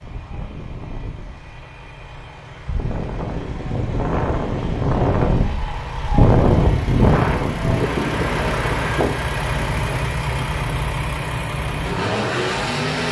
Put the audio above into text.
(no speech)